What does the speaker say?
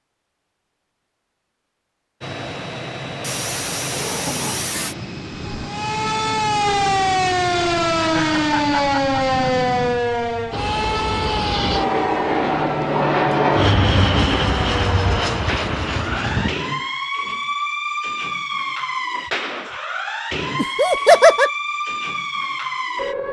(no speech)